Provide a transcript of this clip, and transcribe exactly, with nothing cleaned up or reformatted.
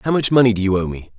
How much money do you owe me?